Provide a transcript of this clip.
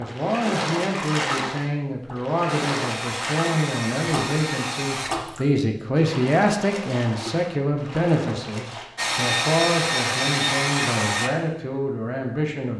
As long as the emperors retain the prerogative of bestowing on every vacancy these ecclesiastic and secular benefices, so far as was maintained by gratitude or ambition of